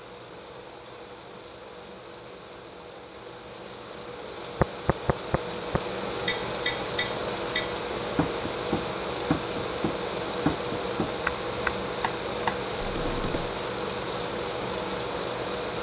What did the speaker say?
(no speech)